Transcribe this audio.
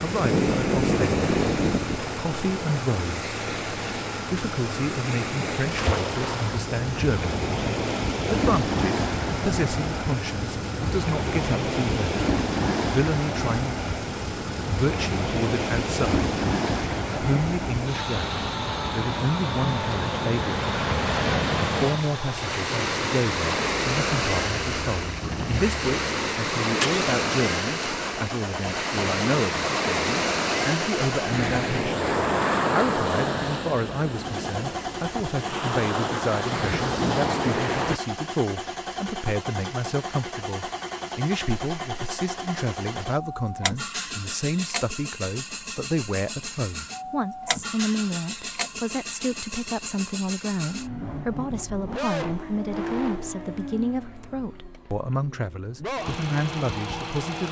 Arrival at hostelry. Coffee and roads. Difficulty of making French waiters understand German. Advantages of possessing a conscience that does not get up too late. Villainy triumphant. Virtue ordered outside. Homely English way. There was only one carriage able to transport 4 more passengers since the day there, and the compartment was full. In this book I tell you all about Germany, at all events all I know about Germany, and the Oberammergau-Hauptstadt. I replied that as far as I was concerned, I thought I could convey the desired impressions without stooping to deceit at all, and prepared to make myself comfortable. English people will persist in travelling about the continent in the same stuffy clothes that they wear at home. Once, in the moonlight, Cosette stooped to pick up something on the ground. Her bodice fell apart and permitted a glimpse of the beginning of her throat. Or among travellers, with a man's luggage deposited